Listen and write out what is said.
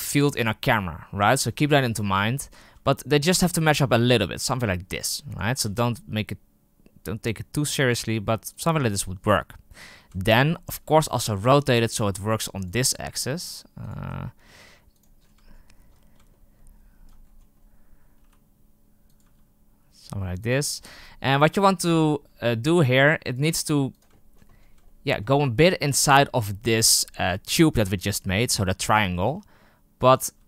field in a camera, right? So keep that into mind, but they just have to match up a little bit, something like this, right? So don't take it too seriously, but something like this would work. Then, of course, also rotate it so it works on this axis. Something like this. And what you want to do here, it needs to go a bit inside of this tube that we just made, so the triangle. But